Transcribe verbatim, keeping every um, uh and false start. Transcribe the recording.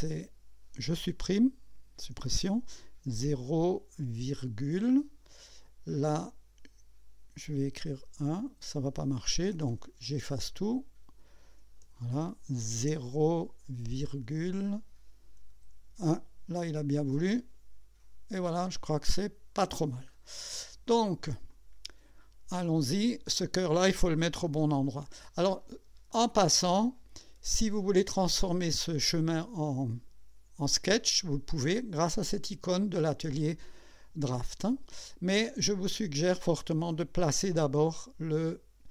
et je supprime, suppression, zéro virgule, là je vais écrire un, ça va pas marcher, donc j'efface tout, voilà, zéro virgule un, là il a bien voulu, et voilà, je crois que c'est pas trop mal. Donc allons-y, ce cœur là il faut le mettre au bon endroit. Alors en passant, si vous voulez transformer ce chemin en, en sketch, vous pouvez grâce à cette icône de l'atelier draft, hein. Mais je vous suggère fortement de placer d'abord le